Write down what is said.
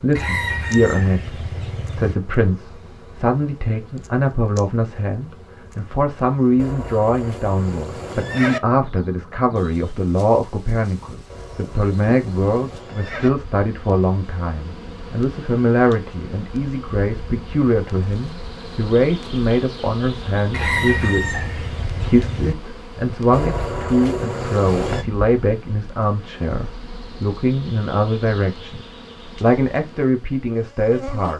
Listen, dear Annette, said the prince, suddenly taking Anna Pavlovna's hand and for some reason drawing it downward. But even after the discovery of the law of Copernicus, the Ptolemaic world was still studied for a long time, and with the familiarity and easy grace peculiar to him, he raised the maid of honor's hand to his lips, kissed it, and swung it to and fro as he lay back in his armchair, looking in another direction, like an actor repeating a stale part.